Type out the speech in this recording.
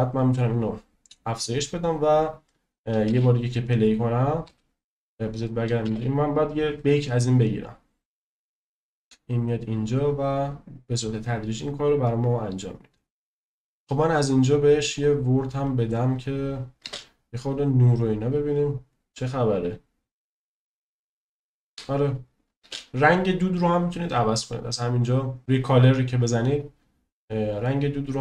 حتما میتونم اینو افزایش بدم و یه بار دیگه که پلی کنم بذارید برگردم اینجا. من بعد یه بیک از این بگیرم، این میاد اینجا و به صورت تدریجی این کار رو برای ما انجام میده. خب من از اینجا بهش یه ورد هم بدم که یه خورده نور و اینا ببینیم چه خبره. آره رنگ دود رو هم میتونید عوض کنید. از همینجا روی کالر که بزنید رنگ دود رو